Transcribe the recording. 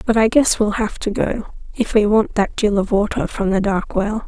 But I guess we'll have to go, if we want that gill of water from the dark well.